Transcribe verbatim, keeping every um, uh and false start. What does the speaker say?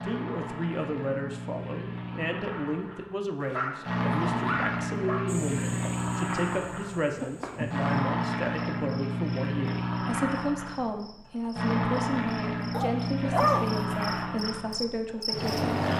Two or three other letters followed, and at length it was arranged that Mister Maximilian William should take up his residence at my monastic abode for one year. As he becomes calm, he has an imposing manner, gently restrains himself in the sacerdotal dignity.